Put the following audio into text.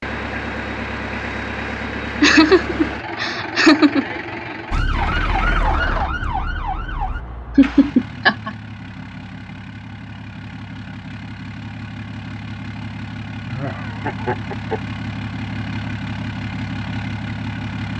(no speech)